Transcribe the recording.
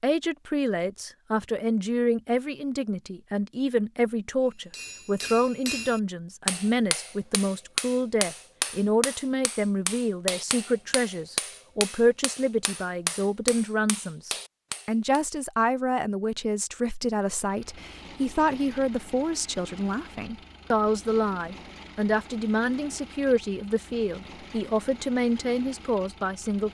Aged prelates, after enduring every indignity and even every torture, were thrown into dungeons and menaced with the most cruel death in order to make them reveal their secret treasures or purchase liberty by exorbitant ransoms. And just as Ivra and the witches drifted out of sight, he thought he heard the forest children laughing. Charles the lie, and after demanding security of the field, he offered to maintain his cause by single